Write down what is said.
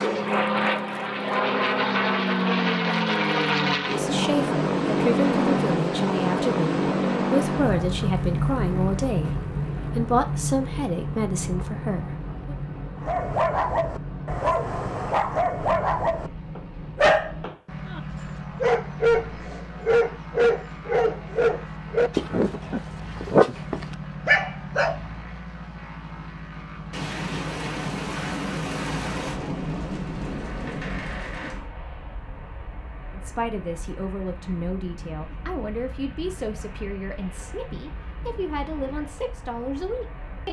Mrs. Schaefer had driven to the village in the afternoon with word that she had been crying all day, and bought some headache medicine for her. In spite of this, he overlooked no detail. I wonder if you'd be so superior and snippy if you had to live on $6 a week.